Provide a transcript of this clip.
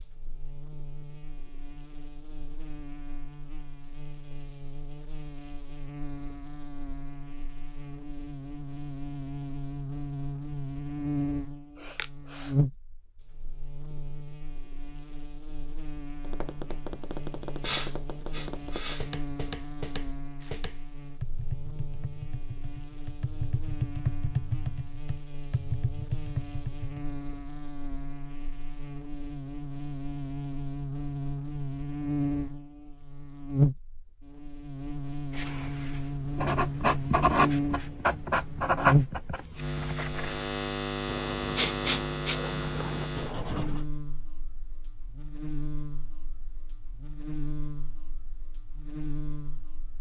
(no speech)